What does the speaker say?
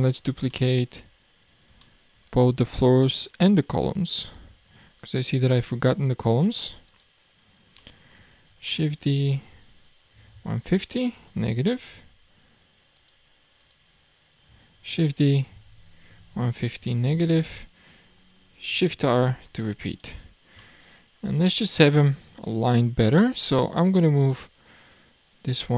Let's duplicate both the floors and the columns, because I see that I've forgotten the columns. Shift D, 150, negative. Shift D, 150, negative. Shift R to repeat. And let's just have them aligned better. So I'm going to move this one